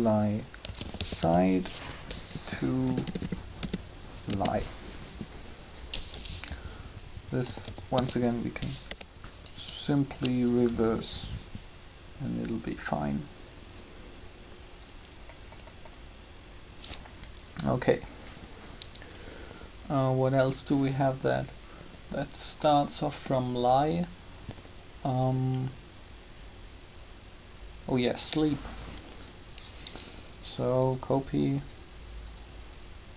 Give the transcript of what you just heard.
lie side to lie. This, once again, we can simply reverse and it'll be fine. Okay. What else do we have that starts off from lie? Oh yeah, sleep. So copy